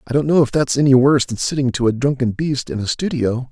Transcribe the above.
I don't know if that's any worse than sitting to a drunken beast in a studio.